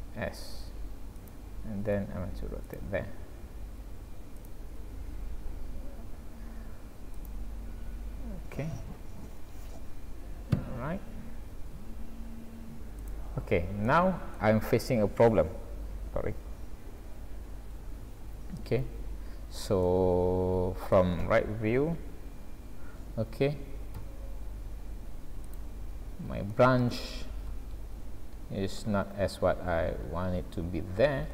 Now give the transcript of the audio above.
S, and then I want to rotate there. Okay. All right. Okay. Now I'm facing a problem. Sorry. Okay. So from right view, okay, my branch is not as what I want it to be there.